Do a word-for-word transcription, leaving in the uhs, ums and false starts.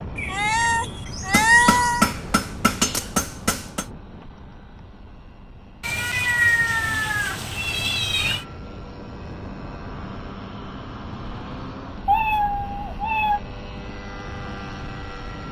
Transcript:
(no speech)